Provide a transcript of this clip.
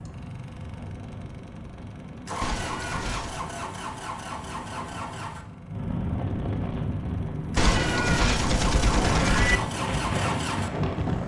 (no speech)